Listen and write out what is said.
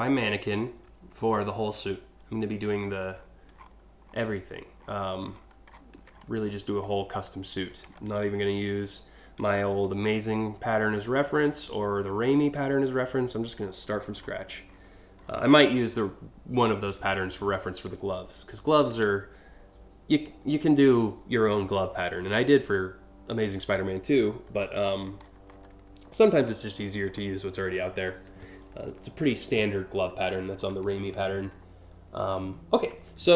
my mannequin for the whole suit. I'm going to be doing everything. Really just do a whole custom suit. I'm not even going to use my old Amazing pattern as reference or the Ramey pattern as reference. I'm just going to start from scratch. I might use one of those patterns for reference for the gloves, because gloves are, you can do your own glove pattern, and I did for Amazing Spider-Man 2, but sometimes it's just easier to use what's already out there. It's a pretty standard glove pattern that's on the Ramey pattern. Okay, so